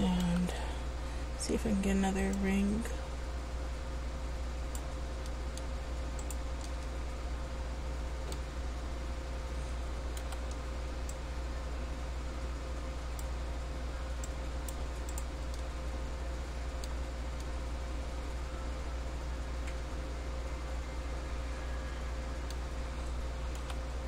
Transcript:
And see if I can get another ring.